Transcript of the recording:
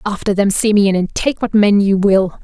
after them, Simeon, and take what men you will.